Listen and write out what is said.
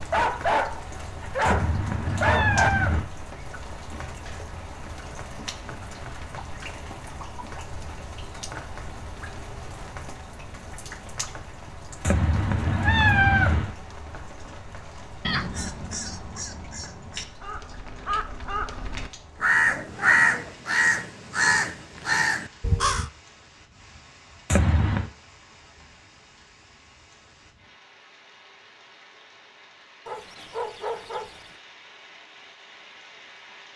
(no speech)